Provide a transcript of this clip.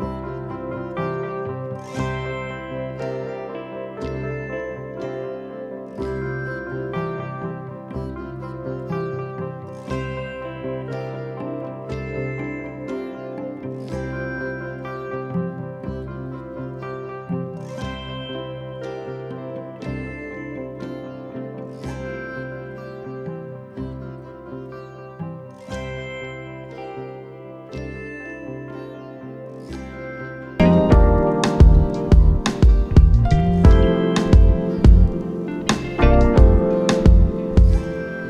(no speech)